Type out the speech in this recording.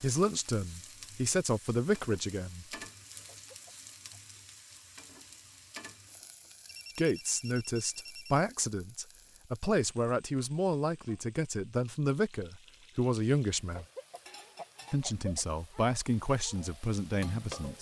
His lunch done, he set off for the vicarage again. Gates noticed, by accident, a place whereat he was more likely to get it than from the vicar, who was a youngish man. Pensioned himself by asking questions of present-day inhabitants,